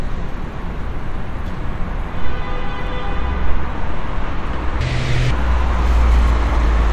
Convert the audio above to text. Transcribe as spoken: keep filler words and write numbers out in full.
(no speech)